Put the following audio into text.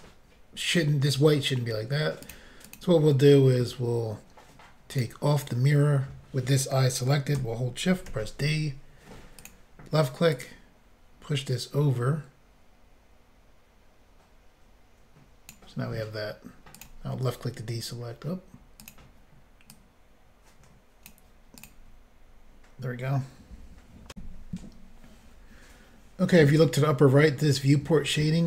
this white shouldn't be like that. So what we'll do is we'll take off the mirror with this eye selected. We'll hold Shift, press D, left click, push this over. So now we have that. Now left click to deselect. Oh. There we go. Okay, if you look to the upper right, this viewport shading